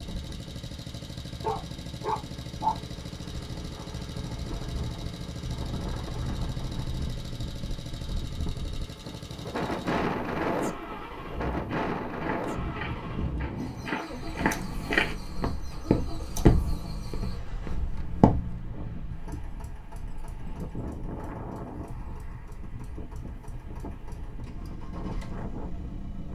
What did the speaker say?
(no speech)